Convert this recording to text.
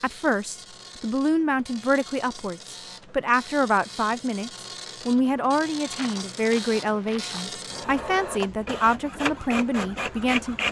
At first, the balloon mounted vertically upwards, but after about 5 minutes, when we had already attained a very great elevation, I fancied that the objects on the plain beneath began to